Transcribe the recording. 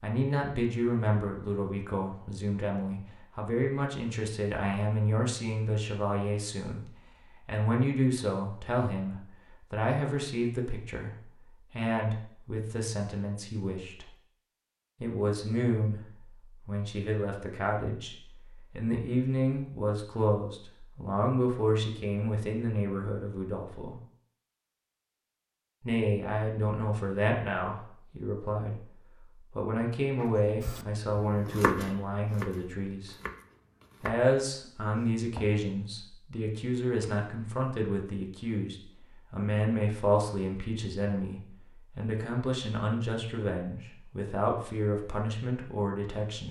"I need not bid you remember, Ludovico," resumed Emily, "how very much interested I am in your seeing the Chevalier soon, and when you do so, tell him that I have received the picture, and with the sentiments he wished." It was noon when she had left the cottage, and the evening was closed long before she came within the neighborhood of Udolpho. "Nay, I don't know for that now," he replied, "but when I came away I saw one or two of them lying under the trees." As, on these occasions, the accuser is not confronted with the accused, a man may falsely impeach his enemy, and accomplish an unjust revenge without fear of punishment or detection.